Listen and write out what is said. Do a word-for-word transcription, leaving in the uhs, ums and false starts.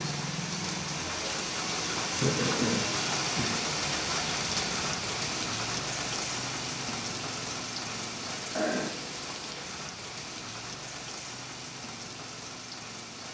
(no speech)